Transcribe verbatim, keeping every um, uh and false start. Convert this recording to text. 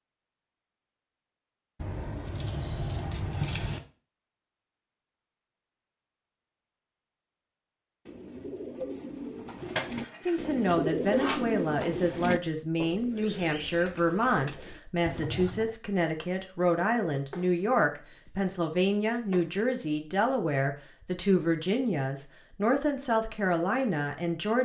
Interesting to know that Venezuela is as large as Maine, New Hampshire, Vermont, Massachusetts, Connecticut, Rhode Island, New York, Pennsylvania, New Jersey, Delaware, the two Virginias, North and South Carolina, and Georgia.